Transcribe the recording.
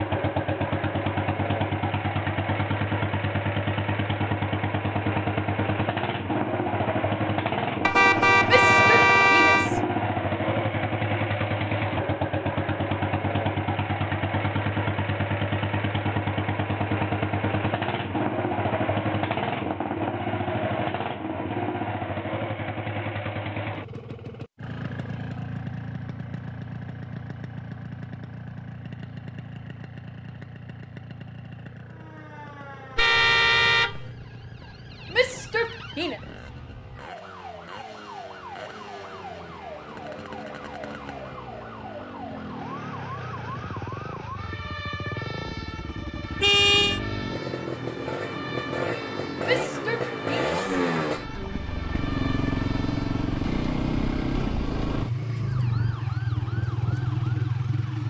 Penis.